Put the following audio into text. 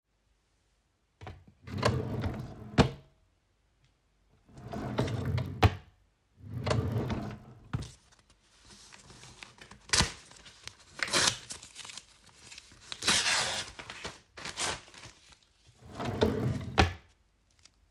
(no speech)